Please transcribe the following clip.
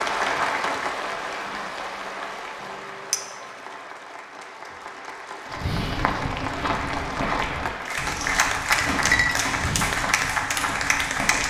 (no speech)